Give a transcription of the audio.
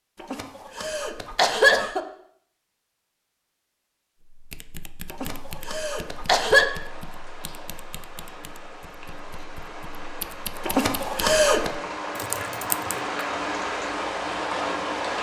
(no speech)